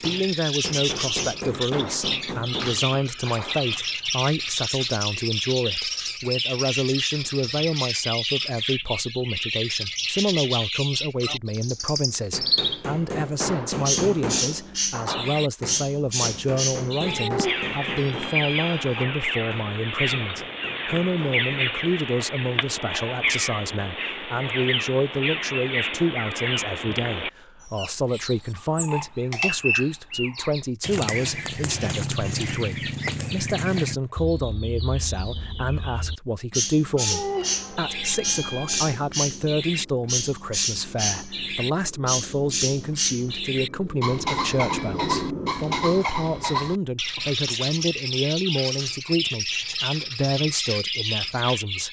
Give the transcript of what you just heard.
Feeling there was no prospect of release, and resigned to my fate, I settled down to endure it, with a resolution to avail myself of every possible mitigation. Similar welcomes awaited me in the provinces, and ever since my audiences, as well as the sale of my journal and writings, have been far larger than before my imprisonment. Colonel Norman included us among the special exercise men, and we enjoyed the luxury of 2 outings every day, our solitary confinement being thus reduced to 22 hours instead of 23. Mr. Anderson called on me in my cell and asked what he could do for me. At 6 o'clock I had my 3rd instalment of Christmas fare, the last mouthfuls being consumed to the accompaniment of church bells. From all parts of London they had wended in the early morning to greet me, and there they stood in their thousands.